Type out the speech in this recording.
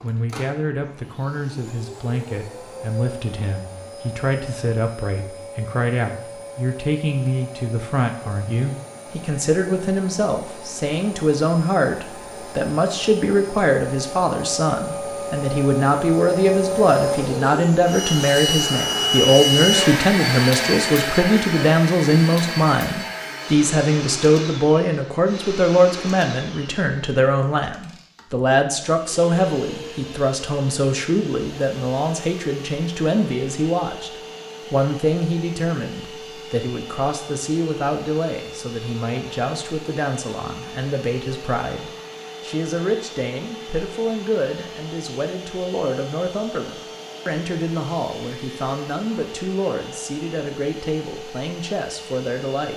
When we gathered up the corners of his blanket and lifted him, he tried to sit upright and cried out, "You're taking me to the front, aren't you?" He considered within himself, saying to his own heart that much should be required of his father's son, and that he would not be worthy of his blood if he did not endeavor to merit his name. The old nurse who tended her mistress was privy to the damsel's inmost mind. These, having bestowed the boy in accordance with their lord's commandment, returned to their own land. The lad struck so heavily, he thrust home so shrewdly, that Milon's hatred changed to envy as he watched. One thing he determined, that he would cross the sea without delay, so that he might joust with the damselon, and abate his pride. She is a rich dame, pitiful and good, and is wedded to a lord of Northumberland. He entered in the hall, where he found none but two lords seated at a great table, playing chess for their delight.